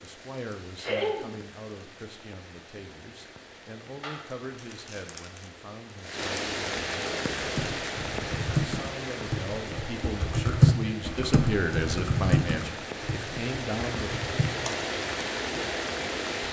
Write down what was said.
The squire was seen coming out of Christian the tailor's, and only covered his head when he found himself at the sound of the bell. The people in shirt sleeves disappeared as if by magic. It came down with